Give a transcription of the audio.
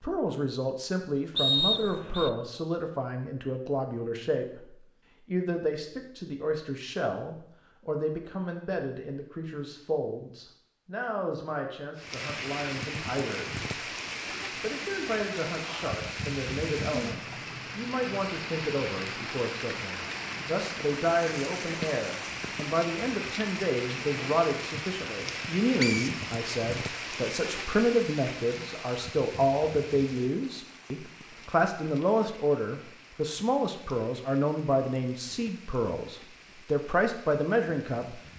Pearls result simply from mother-of-pearl solidifying into a globular shape. Either they stick to the oyster's shell, or they become embedded in the creature's folds. Now's my chance to hunt lions and tigers. But if you're invited to hunt sharks in their native element, you might want to think it over before accepting. Thus, they die in the open air, and by the end of 10 days, they've rotted sufficiently. You mean, I said, that such primitive methods are still all that they use? Classed in the lowest order, the smallest pearls are known by the name seed pearls. They're priced by the measuring cup